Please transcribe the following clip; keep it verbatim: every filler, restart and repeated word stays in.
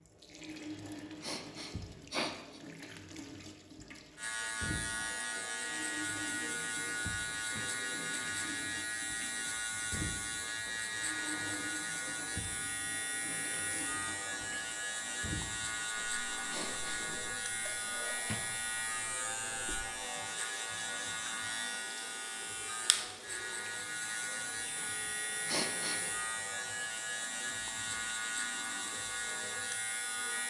(no speech)